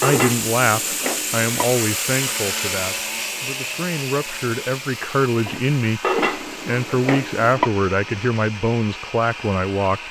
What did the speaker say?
I didn't laugh. I am always thankful for that. But the strain ruptured every cartilage in me, and for weeks afterward I could hear my bones clack when I walked.